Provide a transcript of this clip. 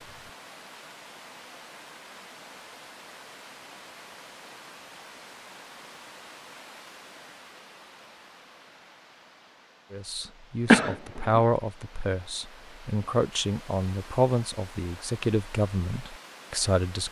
Use of the power of the purse, encroaching on the province of the executive government, excited discussion.